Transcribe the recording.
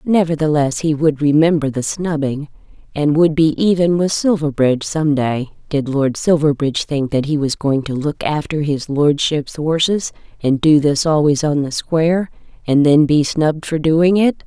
Nevertheless, he would remember the snubbing, and would be even with Silverbridge some day. Did Lord Silverbridge think that he was going to look after his lordship's horses, and do this always on the square, and then be snubbed for doing it?